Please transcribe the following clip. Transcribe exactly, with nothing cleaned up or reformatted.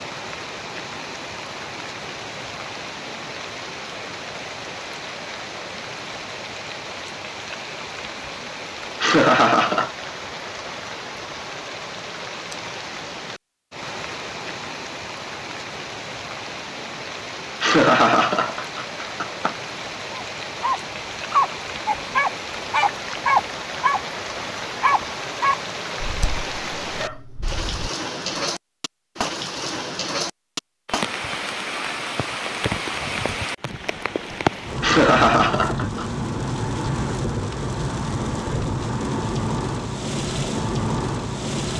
(no speech)